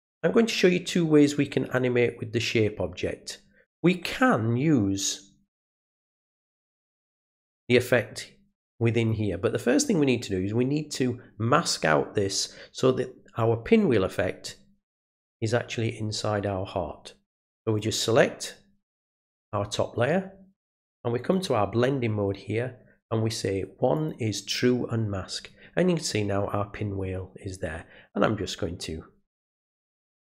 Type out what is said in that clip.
I'm going to show you two ways we can animate with the shape object. We can use the effect within here, but the first thing we need to do is we need to mask out this so that our pinwheel effect is actually inside our heart. So we just select our top layer and we come to our blending mode here and we say 1 is true unmask, and you can see now our pinwheel is there, and I'm just going to